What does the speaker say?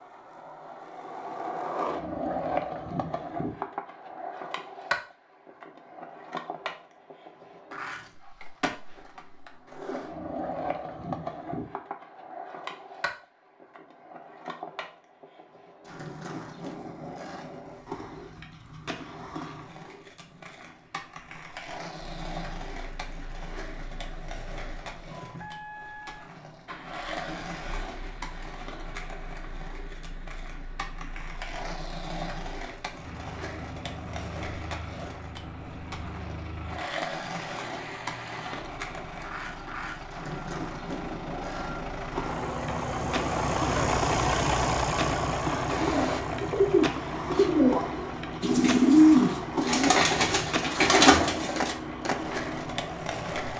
(no speech)